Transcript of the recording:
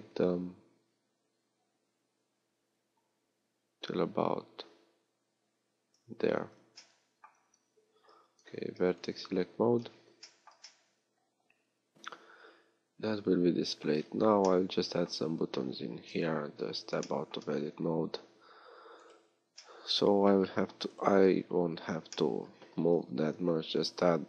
till about there. Okay, vertex select mode. That will be displayed. Now I'll just add some buttons in here, the step out of edit mode. So I won't have to move that much, just add